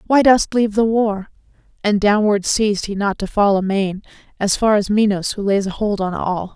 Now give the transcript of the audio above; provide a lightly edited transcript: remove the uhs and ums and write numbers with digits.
Why dost leave the war? And downward ceased he not to fall amain, as far as Minos, who lays a hold on all.